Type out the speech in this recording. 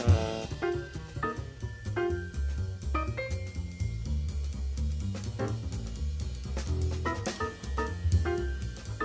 (no speech)